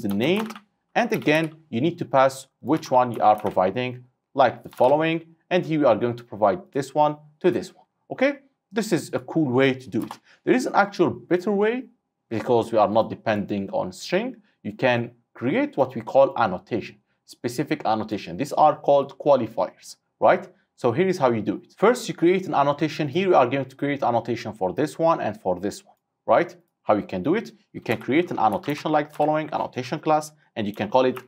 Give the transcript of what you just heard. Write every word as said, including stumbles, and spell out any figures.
the name, and again, you need to pass which one you are providing, like the following, and here we are going to provide this one to this one, okay? This is a cool way to do it. There is an actual better way, because we are not depending on string. You can create what we call annotation, specific annotation. These are called qualifiers, right? So here is how you do it. First, you create an annotation. Here we are going to create annotation for this one and for this one, right? How you can do it? You can create an annotation like the following, annotation class, and you can call it